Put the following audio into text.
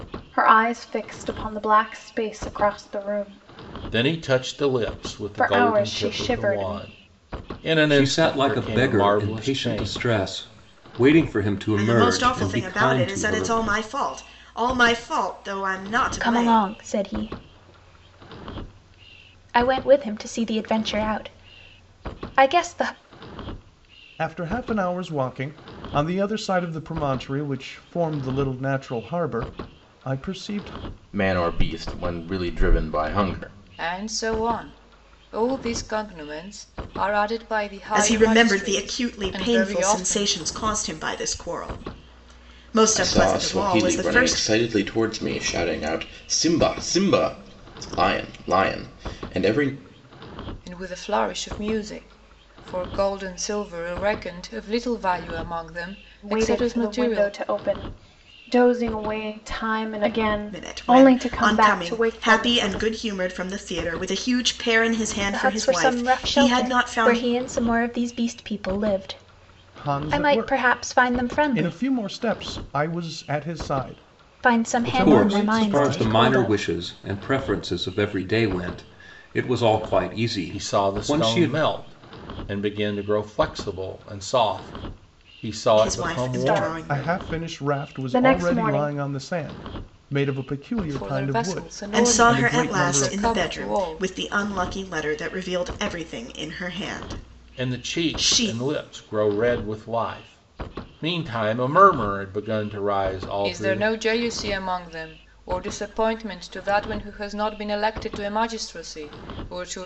her eyes fixed upon the black space across the room. Then he touched the lips with the golden tip of the wand. In an instant, she sat like a beggar in patient distress, waiting for him to emerge. And the most awful thing about it is that it's all my fault. All my fault, though I'm not to blame. Come along, said he. I went with him to see the adventure out. I guess After half an hour's walking, on the other side of the promontory which formed the little natural harbor, I perceived man or beast when really driven by hunger. And so on. All these cognomens are added by the higher as he remembered the acutely painful sensations caused him by this quarrel. Most unpleasant of all was the running excitedly towards me, shouting out, "Simba! Simba! Lion! Lion!" And with a flourish of music, for gold and silver are reckoned of little value among them, waited for the window to open, dozing away time and again, only to come back to wake happy and good-humored from the theater, with a huge pear in his hand for his wife. He had not found where he and some more of these beast people lived. I might perhaps find them friendly. In a few more steps, I was at his side. Find some hand on their minds. As far as the minor wishes and preferences of every day went, it was all quite easy. He saw the stone melt and begin to grow flexible and soft. He saw it become warm. A half-finished raft was already lying on the sand, made of a peculiar kind of wood, and saw her at last in the bedroom with the unlucky letter that revealed everything in her hand. And the cheeks and lips grow red with life. Meantime, a murmur had begun to rise all through. Is there no jealousy among them, or disappointment to that one who has not been elected to a magistracy, or to